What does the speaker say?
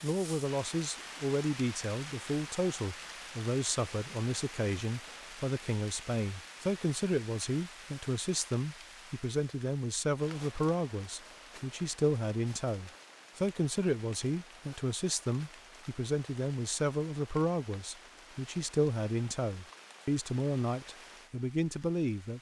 nor were the losses already detailed the full total of those suffered on this occasion by the King of Spain. So considerate was he, that to assist them, he presented them with several of the piraguas, which he still had in tow. So considerate was he, that to assist them, he presented them with several of the piraguas, which he still had in tow. These tomorrow night you'll begin to believe that